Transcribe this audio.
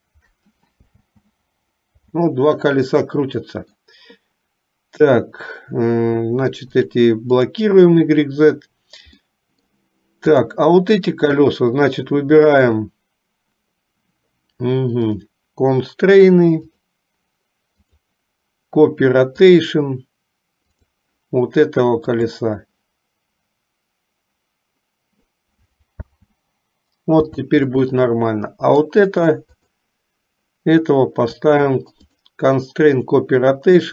Ну, два колеса крутятся. Так, значит, эти блокируем YZ. Так, а вот эти колеса, значит, выбираем Constraint, Copy Rotation вот этого колеса. Вот теперь будет нормально. А вот этого поставим Constraint Copy Rotation.